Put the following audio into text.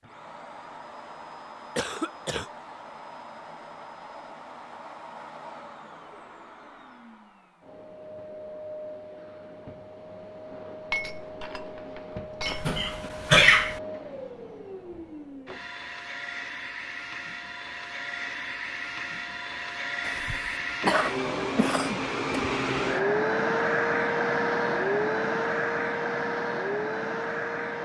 (no speech)